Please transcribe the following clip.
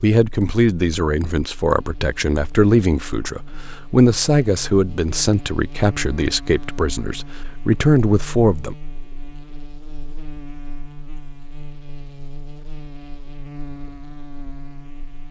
We had completed these arrangements for our protection after leaving Phutra, when the Sagas who had been sent to recapture the escaped prisoners returned with 4 of them.